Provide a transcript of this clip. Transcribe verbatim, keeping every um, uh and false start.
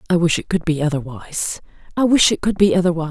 I wish it could be otherwise. I wish it could be otherwise.